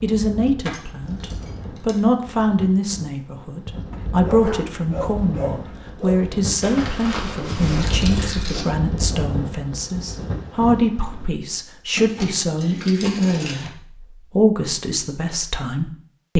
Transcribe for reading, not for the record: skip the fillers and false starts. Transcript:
It is a native plant, but not found in this neighbourhood. I brought it from Cornwall, where it is so plentiful in the chinks of the granite stone fences. Hardy poppies should be sown even earlier. August is the best time.